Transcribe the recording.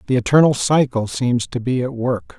The eternal cycle seems to be at work.